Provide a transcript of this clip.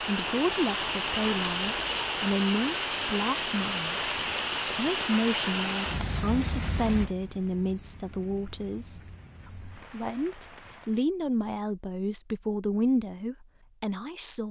and brought a lot of daylight an immense black mass, quite motionless and suspended in the midst of the waters. Went, leaned on my elbows before the window, and I saw